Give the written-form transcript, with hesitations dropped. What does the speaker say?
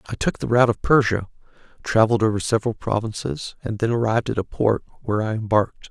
I took the route of Persia, traveled over several provinces, and then arrived at a port where I embarked.